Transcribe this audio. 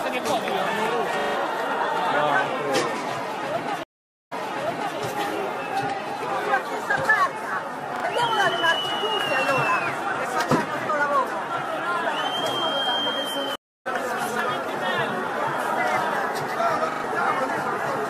(no speech)